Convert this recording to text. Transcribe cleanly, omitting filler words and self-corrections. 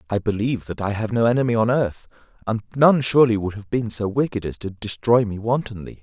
I believe that I have no enemy on earth, and none surely would have been so wicked as to destroy me wantonly.